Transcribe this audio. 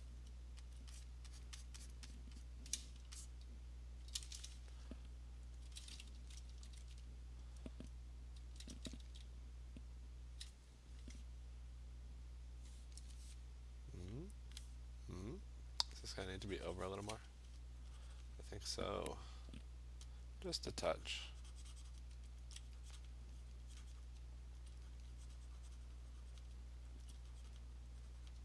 Does this guy need to be over a little more? I think so. Just a touch.